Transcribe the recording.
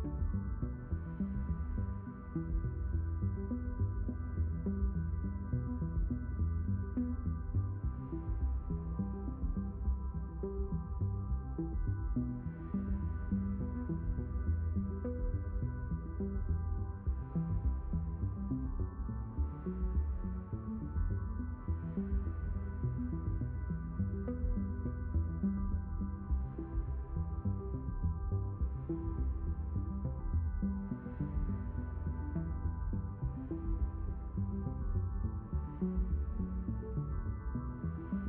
(no speech)